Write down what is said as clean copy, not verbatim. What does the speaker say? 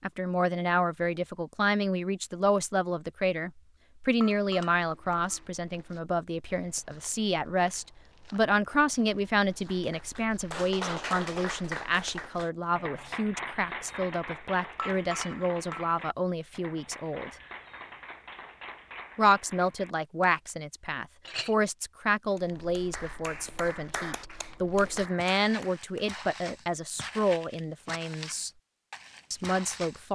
After more than an hour of very difficult climbing, we reached the lowest level of the crater, pretty nearly a mile across, presenting from above the appearance of a sea at rest. But on crossing it, we found it to be an expanse of waves and convolutions of ashy-colored lava with huge cracks filled up with black, iridescent rolls of lava only a few weeks old. Rocks melted like wax in its path. Forests crackled and blazed before its fervent heat. The works of man were to it but as a scroll in the flames. Mud sloped